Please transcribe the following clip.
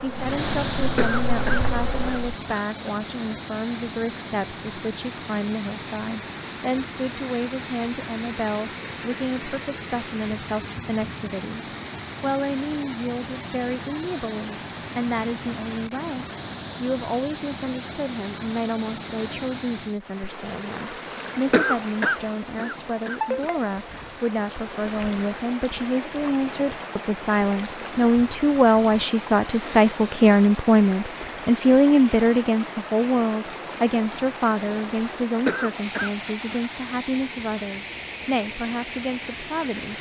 He set himself to ascending every path on the back, watching the firm, vigorous steps with which he climbed the hillside, then stood to wave his hand to Emma Bell, looking a perfect specimen of self-inactivity. "Well, I mean, yielded very amiably, and that is the only way. You have always misunderstood him, and might almost say chosen to misunderstand him." Mrs. Edmonstone asked whether Laura would not prefer going with him, but she hastily answered with silence, knowing too well why she sought to stifle care and employment, and feeling embittered against the whole world, against her father, against his own circumstances, against the happiness of others, nay, perhaps against the providence